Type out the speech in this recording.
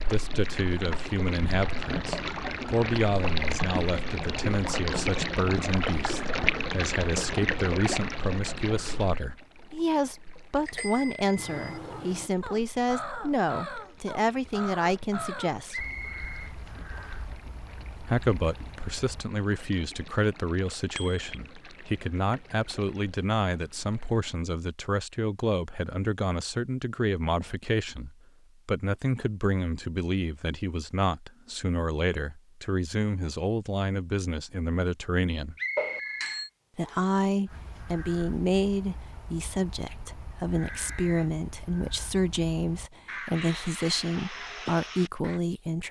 destitute of human inhabitants, Corby Island is now left to the tenancy of such birds and beasts as had escaped their recent promiscuous slaughter. He has but one answer. He simply says no to everything that I can suggest. Hakkabut persistently refused to credit the real situation. He could not absolutely deny that some portions of the terrestrial globe had undergone a certain degree of modification, but nothing could bring him to believe that he was not, sooner or later, to resume his old line of business in the Mediterranean. That I am being made the subject of an experiment in which Sir James and the physician are equally interested.